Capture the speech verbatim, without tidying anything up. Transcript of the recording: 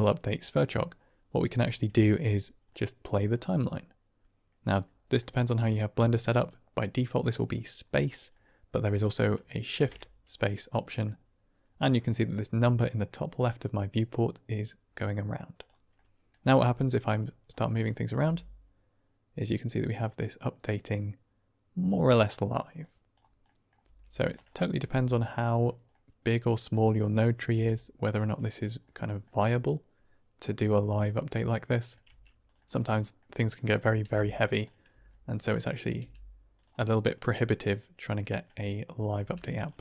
will update Sverchok, what we can actually do is just play the timeline. Now, this depends on how you have Blender set up. By default, this will be space, but there is also a shift space option. And you can see that this number in the top left of my viewport is going around. Now what happens if I start moving things around is you can see that we have this updating more or less live. So it totally depends on how big or small your node tree is, whether or not this is kind of viable to do a live update like this. Sometimes things can get very, very heavy, and so it's actually a little bit prohibitive trying to get a live update out